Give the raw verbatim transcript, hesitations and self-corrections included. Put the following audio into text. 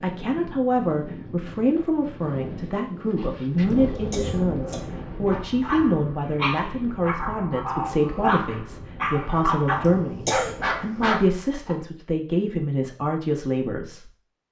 I cannot, however, refrain from referring to that group of learned English nuns who are chiefly known by their Latin correspondence with Saint Boniface, the Apostle of Germany, and by the assistance which they gave him in his arduous labors.